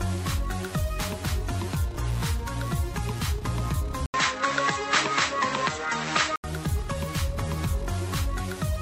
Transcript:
(no speech)